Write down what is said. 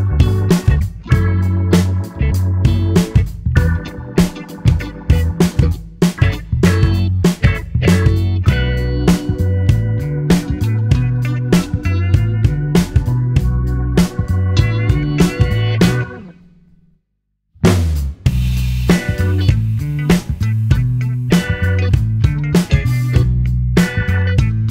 (no speech)